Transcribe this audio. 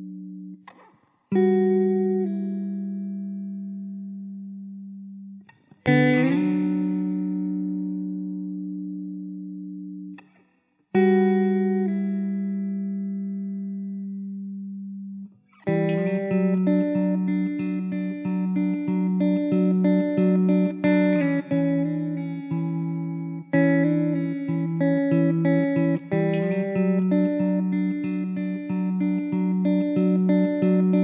(no speech)